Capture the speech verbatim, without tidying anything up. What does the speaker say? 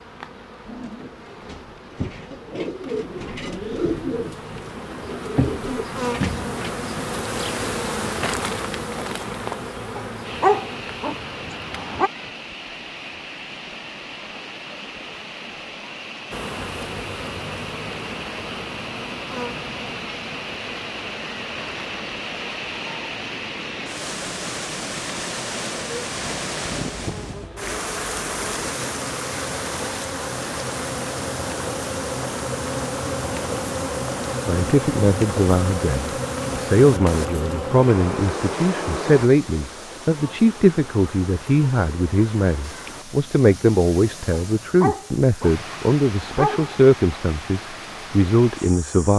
Scientific methods of our day. A sales manager of a prominent institution said lately that the chief difficulty that he had with his men was to make them always tell the truth. The method, under the special circumstances, result in the survival